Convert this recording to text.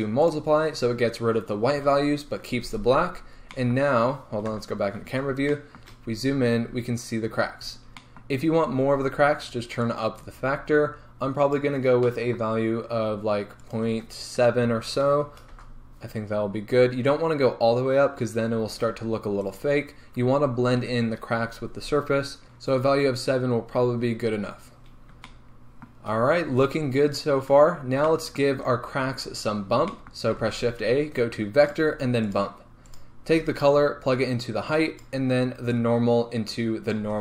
multiply, so it gets rid of the white values but keeps the black. And now, hold on, let's go back into camera view. If we zoom in, we can see the cracks. If you want more of the cracks, just turn up the factor. I'm probably going to go with a value of like 0.7 or so. I think that'll be good. You don't want to go all the way up because then it will start to look a little fake. You want to blend in the cracks with the surface, so a value of 7 will probably be good enough. Alright, looking good so far. Now let's give our cracks some bump. So press Shift A, go to Vector, and then Bump. Take the color, plug it into the height, and then the normal into the normal.